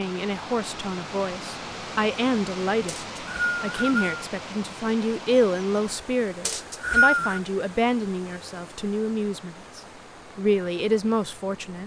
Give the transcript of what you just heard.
in a hoarse tone of voice. "I am delighted. I came here expecting to find you ill and low-spirited, and I find you abandoning yourself to new amusements. Really, it is most fortunate.